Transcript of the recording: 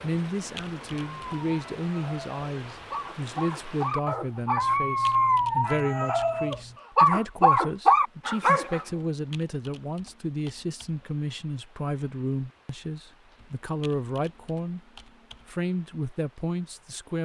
and in this attitude he raised only his eyes, whose lids were darker than his face, and very much creased. At headquarters, the chief inspector was admitted at once to the assistant commissioner's private room. The color of ripe corn, framed with their points the square